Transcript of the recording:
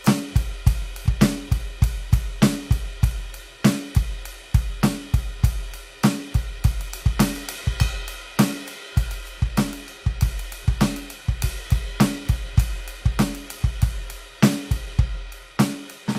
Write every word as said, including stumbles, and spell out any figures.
(no speech)